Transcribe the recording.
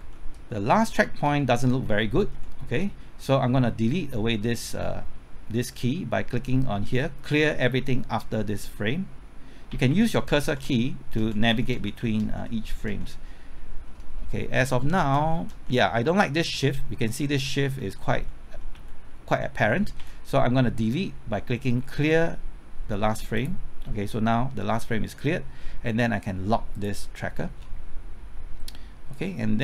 The last checkpoint doesn't look very good. Okay, so I'm going to delete away this this key by clicking on here, clear everything after this frame. You can use your cursor key to navigate between each frames. Okay, as of now, yeah, I don't like this shift. You can see this shift is quite apparent. So I'm going to delete by clicking clear the last frame. Okay, so now the last frame is cleared, and then I can lock this tracker. Okay, and then